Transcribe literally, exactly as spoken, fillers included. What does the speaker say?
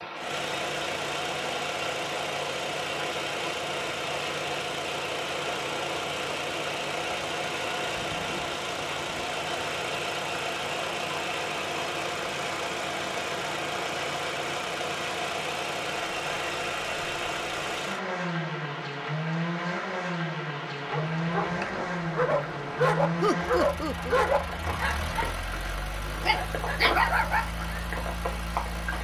(no speech)